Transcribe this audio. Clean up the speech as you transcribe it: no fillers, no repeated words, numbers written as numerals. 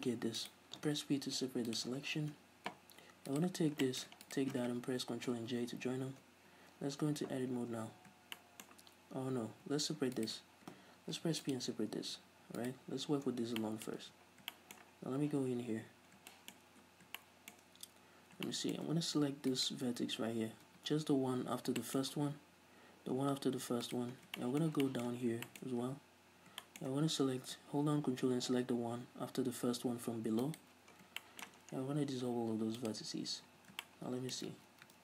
get this. Press P to separate the selection. I want to take this, take that, and press Ctrl and J to join them. Let's go into edit mode now. Oh no, let's separate this. Let's press P and separate this. Alright, let's work with this alone first. Now let me go in here. Let me see, I'm going to select this vertex right here. Just the one after the first one. The one after the first one. And I'm going to go down here as well. I want to select, hold down Control and select the one after the first one from below. And I'm going to dissolve all of those vertices. Now let me see.